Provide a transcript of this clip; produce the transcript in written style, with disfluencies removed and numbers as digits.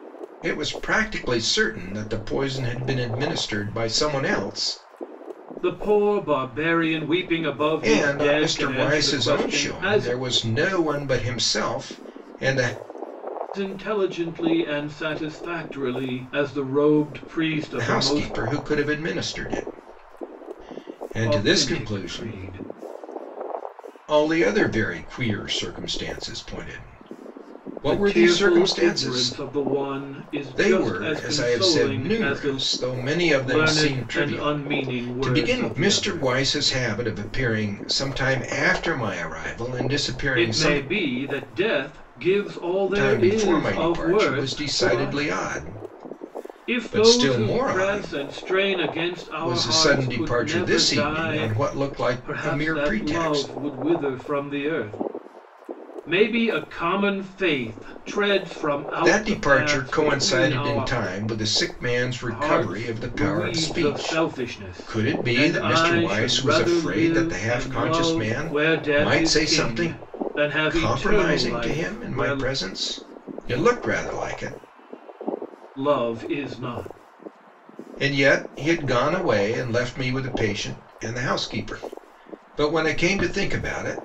It was practically certain that the poison had been administered by someone else. The poor barbarian weeping above his dead. And on Mr. Weiss's own showing, there was no one but himself and as intelligently and satisfactorily as the robed priest of the housekeeper who could have administered it. And to this conclusion, all the other very queer circumstances pointed. What were these circumstances? They were, as I have said, numerous, though many of them seemed trivial. To begin with, Mr. Weiss's habit of appearing sometime after my arrival and disappearing some time before my departure was decidedly odd. But still more odd was the sudden departure this evening on what looked like a mere pretext. Maybe a common faith treads from out that departure coincided in time with the sick man's recovery of the power of speech. Could it be that Mr. Weiss was afraid that the half-conscious man might say something compromising to him in my presence? It looked rather like it. Love is not. And yet he had gone away and left me with the patient and the housekeeper. But when I came to think about it,